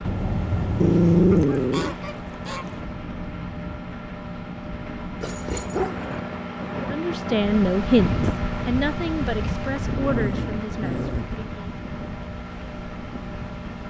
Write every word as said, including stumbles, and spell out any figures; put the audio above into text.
Understand no hints, and nothing but express orders from his master could engage him.